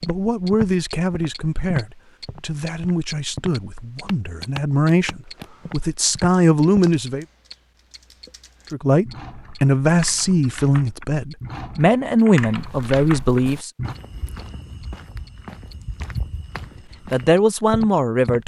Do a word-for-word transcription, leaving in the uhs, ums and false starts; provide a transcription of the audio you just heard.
But what were these cavities compared to that in which I stood with wonder and admiration, with its sky of luminous vapor, electric light, and a vast sea filling its bed? Men and women of various beliefs that there was one more river